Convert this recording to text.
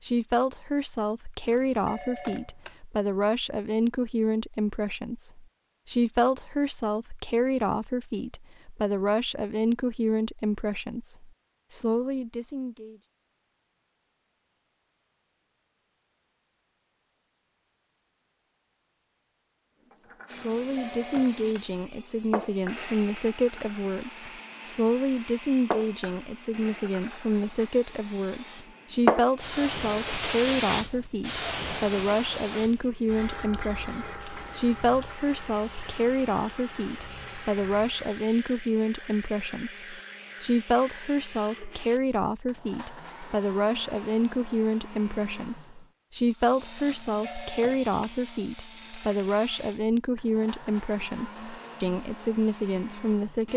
She felt herself carried off her feet by the rush of incoherent impressions. She felt herself carried off her feet by the rush of incoherent impressions. Slowly disengaged. Slowly disengaging its significance from the thicket of words. Slowly disengaging its significance from the thicket of words. She felt herself carried off her feet by the rush of incoherent impressions. She felt herself carried off her feet by the rush of incoherent impressions. She felt herself carried off her feet by the rush of incoherent impressions. She felt herself carried off her feet by the rush of incoherent impressions. Its significance from the thicket